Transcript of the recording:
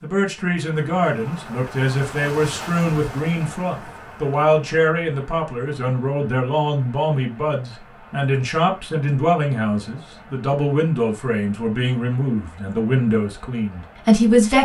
The birch trees in the gardens looked as if they were strewn with green fluff. The wild cherry and the poplars unrolled their long, balmy buds, and in shops and in dwelling houses the double window frames were being removed and the windows cleaned. And he was vexed